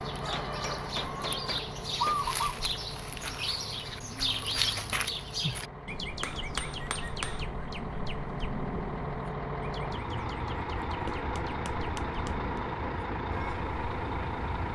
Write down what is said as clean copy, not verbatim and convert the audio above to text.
(no speech)